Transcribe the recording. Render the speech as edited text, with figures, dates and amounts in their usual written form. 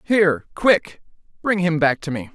Here, quick! Bring him back to me.